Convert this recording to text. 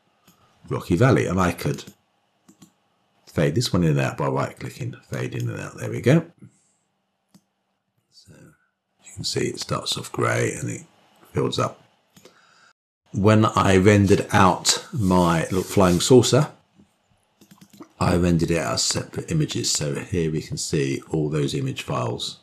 Rocky Valley, and I could fade this one in and out by right-clicking. Fade in and out. There we go. So you can see it starts off grey and it builds up. When I rendered out my little flying saucer, I rendered it out as separate images. So here we can see all those image files